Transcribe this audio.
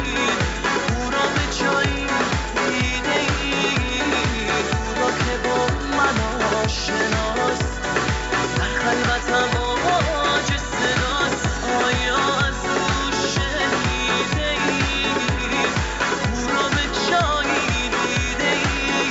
(no speech)